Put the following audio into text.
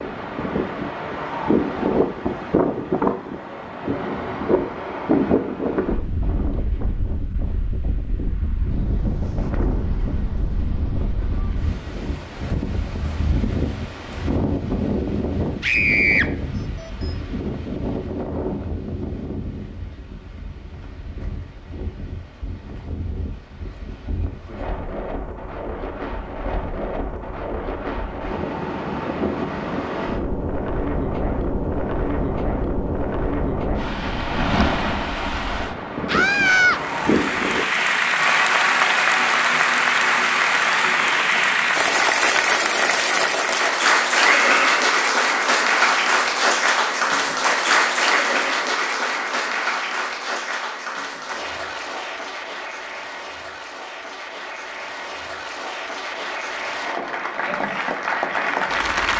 (no speech)